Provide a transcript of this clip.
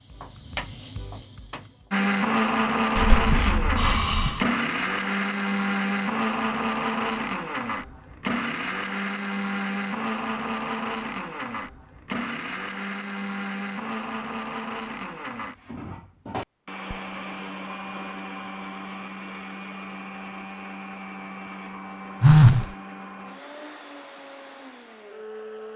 (no speech)